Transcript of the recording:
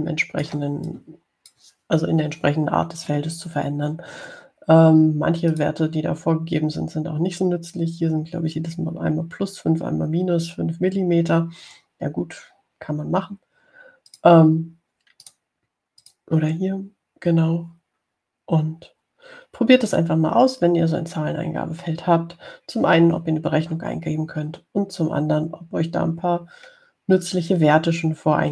entsprechenden, also in der entsprechenden Art des Feldes zu verändern. Manche Werte, die da vorgegeben sind, sind auch nicht so nützlich. Hier sind, glaube ich, jedes Mal einmal plus 5, einmal minus 5 mm. Ja gut, kann man machen. Oder hier, genau. Und probiert es einfach mal aus, wenn ihr so ein Zahleneingabefeld habt. Zum einen, ob ihr eine Berechnung eingeben könnt und zum anderen, ob euch da ein paar nützliche Werte schon